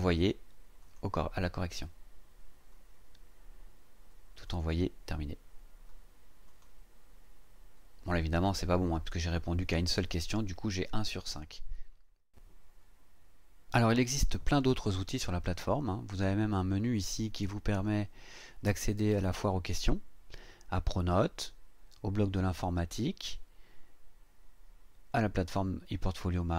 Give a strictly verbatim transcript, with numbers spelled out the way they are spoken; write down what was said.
envoyer au cor- à la correction. Tout envoyé, terminé. Bon là évidemment c'est pas bon hein, parce que j'ai répondu qu'à une seule question, du coup j'ai un sur cinq. Alors il existe plein d'autres outils sur la plateforme, hein. Vous avez même un menu ici qui vous permet d'accéder à la fois aux questions, à Pronote, au bloc de l'informatique, à la plateforme ePortfolio